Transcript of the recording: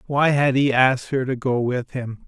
Why had he asked her to go with him?